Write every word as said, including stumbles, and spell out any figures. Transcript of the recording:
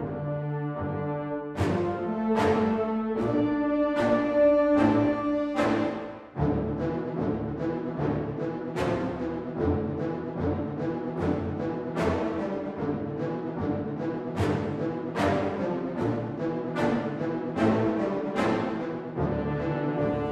(no speech)